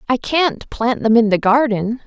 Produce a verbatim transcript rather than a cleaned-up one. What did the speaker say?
I can't plant them in the garden.